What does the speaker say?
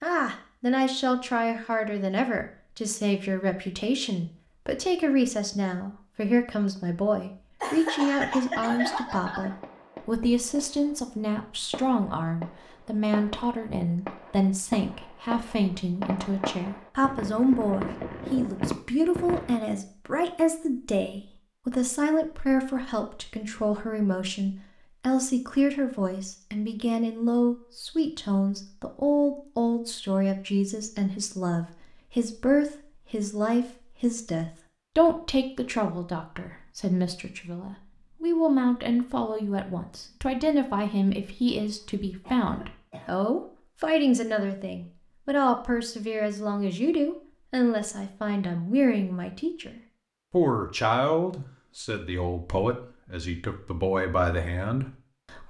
Ah, then I shall try harder than ever to save your reputation. But take a recess now, for here comes my boy, reaching out his arms to Papa. With the assistance of Nap's strong arm, the man tottered in, then sank, half fainting, into a chair. Papa's own boy. He looks beautiful and as bright as the day. With a silent prayer for help to control her emotion, Elsie cleared her voice and began in low, sweet tones the old story of Jesus and his love, his birth, his life, his death. "Don't take the trouble, Doctor," said Mr. Travilla. "We will mount and follow you at once, to identify him if he is to be found." "Oh, fighting's another thing, but I'll persevere as long as you do, unless I find I'm wearying my teacher." "Poor child," said the old poet, as he took the boy by the hand.